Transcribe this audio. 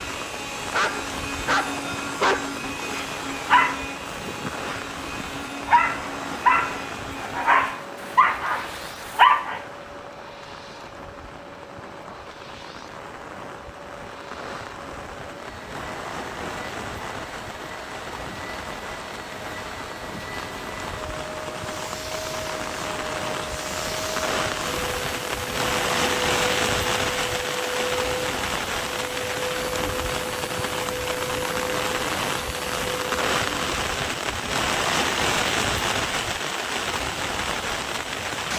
(no speech)